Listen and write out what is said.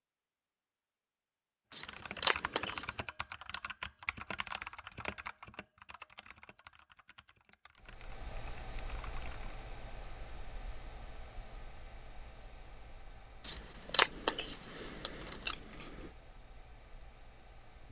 (no speech)